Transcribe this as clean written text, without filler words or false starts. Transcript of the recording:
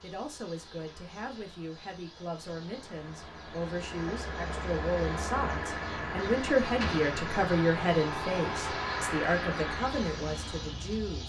It also is good to have with you heavy gloves or mittens, overshoes, extra woolen socks, and winter headgear to cover your head and face, as the Ark of the Covenant was to the Jews.